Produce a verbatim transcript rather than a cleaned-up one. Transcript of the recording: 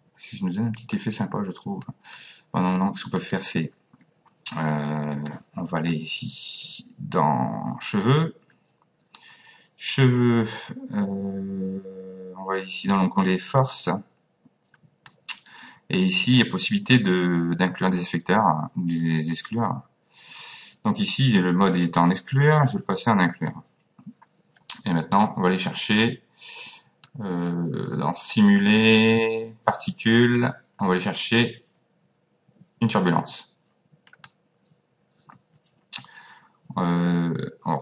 Si je me donne un petit effet sympa, je trouve. Bon, maintenant, ce qu'on peut faire, c'est euh, on va aller ici dans cheveux. Cheveux, euh, on va aller ici dans l'onglet force. Et ici, il y a possibilité d'inclure des effecteurs ou de les exclure. Donc ici, le mode est en exclure, je vais le passer en inclure. Et maintenant, on va aller chercher euh, dans simuler, particules, on va aller chercher une turbulence. Euh, on